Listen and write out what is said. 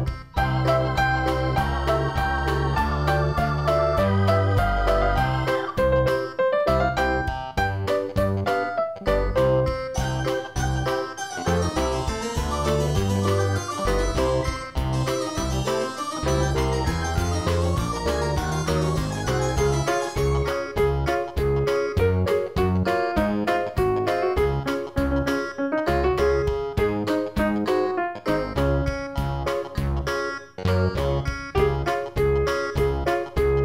(no speech)